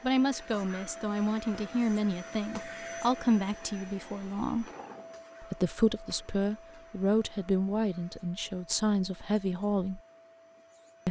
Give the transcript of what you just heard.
But I must go, miss, though I'm wanting to hear many a thing. I'll come back to you before long. At the foot of the spur, the road had been widened and showed signs of heavy hauling.